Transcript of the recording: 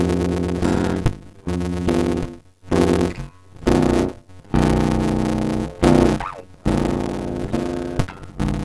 (no speech)